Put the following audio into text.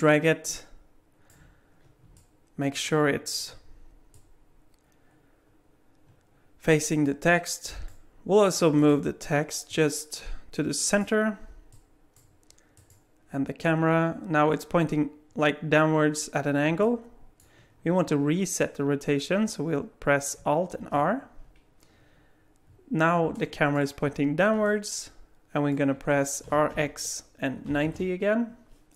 drag it, make sure it's facing the text. We'll also move the text just to the center, and the camera, now it's pointing like downwards at an angle. We want to reset the rotation, so we'll press Alt and R. Now the camera is pointing downwards, and we're going to press RX and 90 again.